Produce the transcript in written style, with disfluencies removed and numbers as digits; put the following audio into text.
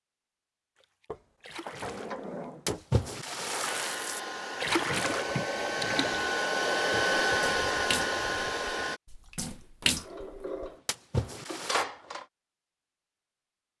(no speech)